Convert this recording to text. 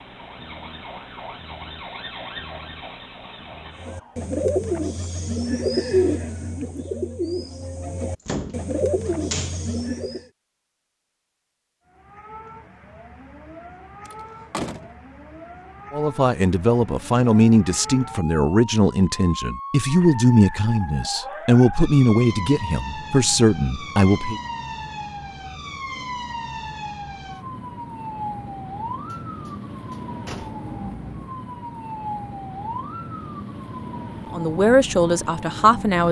Qualify and develop a final meaning distinct from their original intention. If you will do me a kindness and will put me in a way to get him, for certain I will pay. On the wearer's shoulders after half an hour